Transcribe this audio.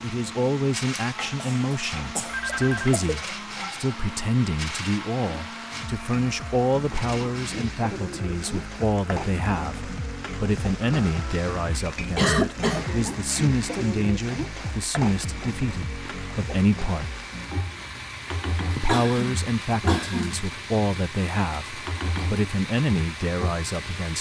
It is always in action and motion, still busy, still pretending to do all, to furnish all the powers and faculties with all that they have. But if an enemy dare rise up against it, it is the soonest endangered, the soonest defeated of any part. The powers and faculties with all that they have. But if an enemy dare rise up against